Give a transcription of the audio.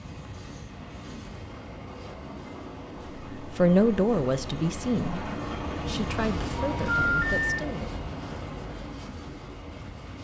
for no door was to be seen. She tried the further end, but still